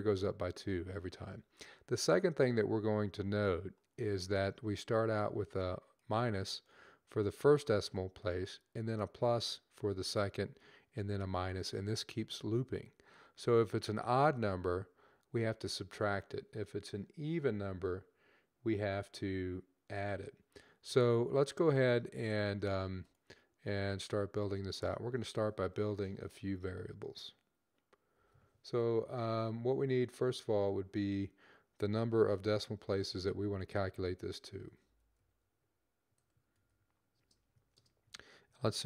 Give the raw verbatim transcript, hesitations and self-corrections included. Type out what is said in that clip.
goes up by two every time. The second thing that we're going to note is that we start out with a minus for the first decimal place, and then a plus for the second, and then a minus, and this keeps looping. So if it's an odd number, we have to subtract it. If it's an even number, we have to add it. So let's go ahead and, um, and start building this out. We're going to start by building a few variables. So um, what we need first of all would be the number of decimal places that we want to calculate this to. Let's